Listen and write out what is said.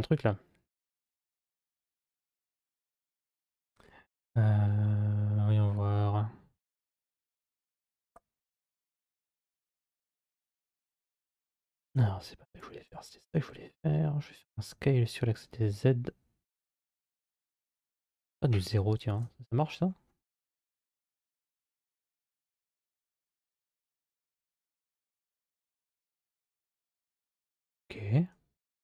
truc là. Voyons voir. Non, c'est pas ça que je voulais faire, c'est ça que je voulais faire. Je vais faire un scale sur l'axe des Z. Ah, du 0, tiens, ça marche ça? Ok.